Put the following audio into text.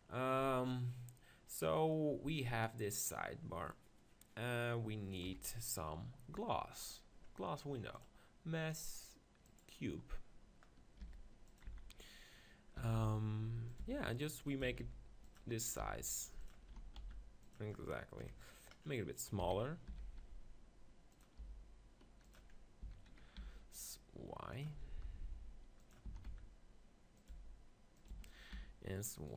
So we have this sidebar. We need some glass. Glass we know. Mass cube. Yeah, just we make it this size. Exactly. Make it a bit smaller. Y. And